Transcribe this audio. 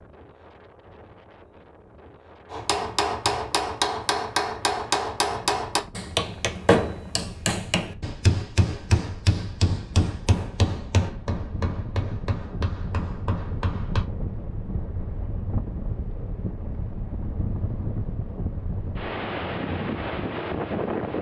(no speech)